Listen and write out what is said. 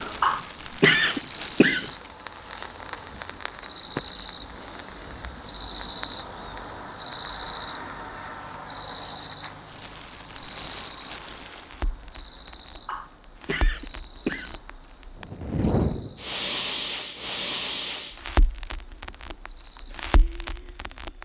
(no speech)